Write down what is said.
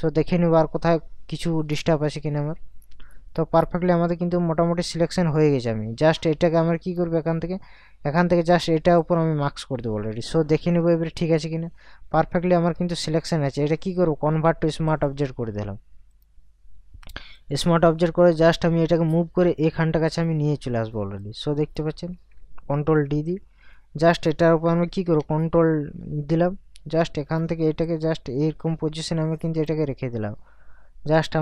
তো দেখে নিব আর কোথায় কিছু ডিস্টার্ব আছে কিনা আমার। তো পারফেক্টলি আমাদের কিন্তু মোটামুটি সিলেকশন হয়ে গেছে। আমি জাস্ট এটাকে আমার কি করব, এখান থেকে জাস্ট এটার উপর আমি মার্কস করে দেবো অলরেডি। সো দেখে নেব এবারে ঠিক আছে কিনা। পারফেক্টলি আমার কিন্তু সিলেকশন আছে। এটা কি করব, কনভার্ট টু স্মার্ট অবজেক্ট করে দিলাম। স্মার্ট অবজেক্ট করে জাস্ট আমি এটাকে মুভ করে এখানটার কাছে আমি নিয়ে চলে আসবো অলরেডি। সো দেখতে পাচ্ছেন কন্ট্রোল ডি দিই, জাস্ট এটার উপর আমি কী করবো, কন্ট্রোল দিলাম। জাস্ট এখান থেকে এটাকে জাস্ট এরকম পজিশনে আমি কিন্তু এটাকে রেখে দিলাম। জাস্ট